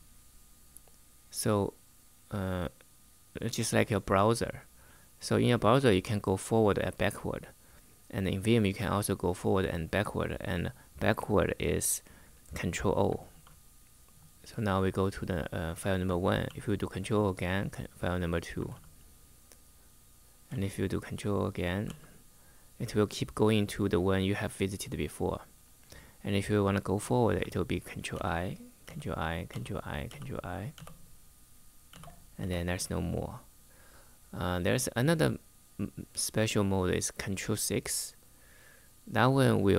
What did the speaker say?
So just like your browser. So in a browser you can go forward and backward, and in Vim you can also go forward and backward is Control O. So now we go to the file number 1. If you do Control again, file number 2, and if you do Control again, it will keep going to the one you have visited before. And if you want to go forward, it will be Control I, Control I, Control I, Control I, and then there's no more. There's another special mode is Control 6. That one will